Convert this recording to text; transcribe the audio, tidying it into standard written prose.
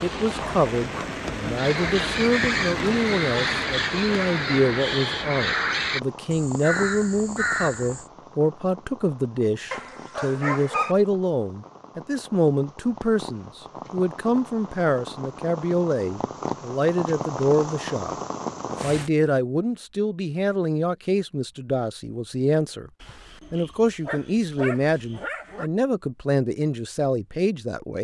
It was covered, and neither the servant nor anyone else had any idea what was on it, for the king never removed the cover or partook of the dish till he was quite alone. At this moment 2 persons, who had come from Paris in a cabriolet, alighted at the door of the shop. "If I did, I wouldn't still be handling your case, Mr. Darcy," was the answer. "And of course you can easily imagine I never could plan to injure Sally Page that way."